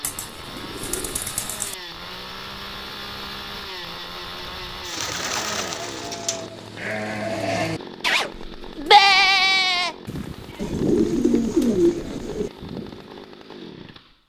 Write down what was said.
(no speech)